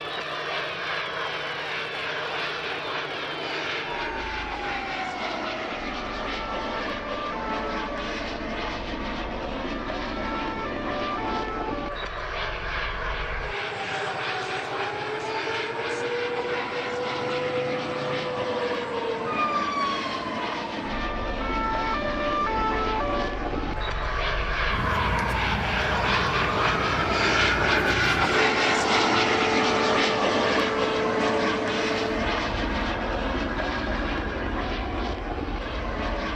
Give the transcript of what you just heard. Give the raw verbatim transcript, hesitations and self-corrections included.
(no speech)